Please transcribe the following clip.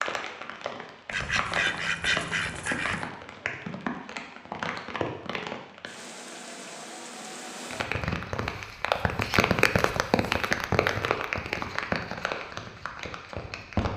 (no speech)